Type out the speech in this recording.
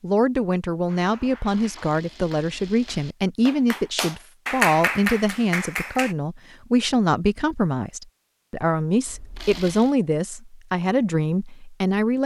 Lord de Winter will now be upon his guard if the letter should reach him, and even if it should fall into the hands of the cardinal, we shall not be compromised. Aramis, it was only this. I had a dream, and I related